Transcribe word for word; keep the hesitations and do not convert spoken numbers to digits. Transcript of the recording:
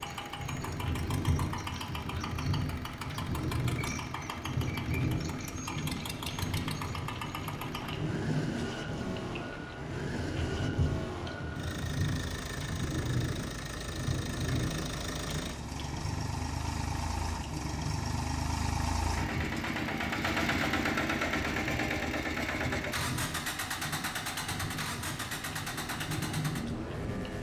(no speech)